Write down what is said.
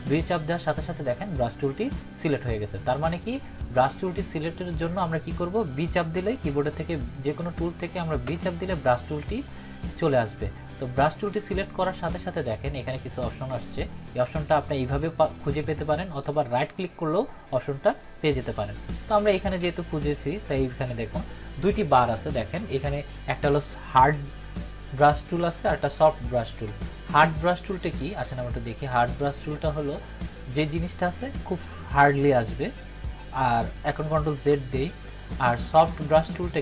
2 চাপ দেওয়ার সাথে সাথে দেখেন ব্রাশ টুলটি সিলেক্ট হয়ে গেছে। তার মানে কি ব্রাশ টুলটি সিলেক্টের জন্য আমরা কি করব, বি চাপ দিলেই কিবোর্ডের থেকে যে কোনো টুল থেকে আমরা বি চাপ দিলে ব্রাশ টুলটি চলে আসবে। তো ব্রাশ টুলটি সিলেক্ট করার সাথে সাথে দেখেন এখানে কিছু অপশন আসছে। এই অপশনটা আপনি এইভাবে খুঁজে পেতে পারেন অথবা রাইট ক্লিক করলেও অপশনটা পেয়ে যেতে পারেন। তো আমরা এখানে যেহেতু খুঁজেছি তাই এখানে দেখুন 2টি বার আছে। দেখেন এখানে একটা হলো হার্ড ব্রাশ টুল আছে আর একটা সফট ব্রাশ টুল। হার্ড ব্রাশ টুলটা কি আসেন আমরা একটু দেখি। হার্ড ব্রাশ টুলটা হলো যে জিনিসটা আছে খুব হার্ডলি আসবে, আর এখন কন্ট্রোল জেড দেই। আর সফট ব্রাশ টুলটা